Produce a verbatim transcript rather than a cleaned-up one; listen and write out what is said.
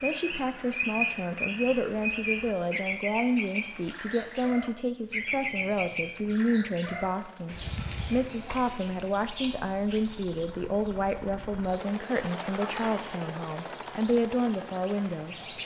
Then she packed her small trunk, and Gilbert ran to the village on glad and winged feet to get someone to take his depressing relative to the noon train to Boston. Missus Popham had washed and ironed and pleated the old white ruffled muslin curtains from the Charlestown home, and they adorned the far windows.